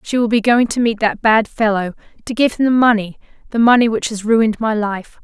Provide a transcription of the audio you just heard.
She will be going to meet that bad fellow, to give him the money which has ruined my life.